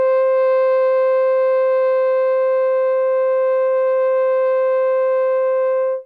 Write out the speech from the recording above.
(no speech)